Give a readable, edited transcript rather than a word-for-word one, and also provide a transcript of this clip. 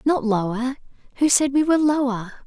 Not lower. Who said we were lower?